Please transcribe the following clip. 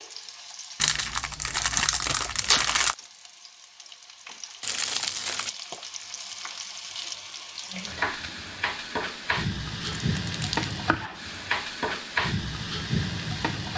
(no speech)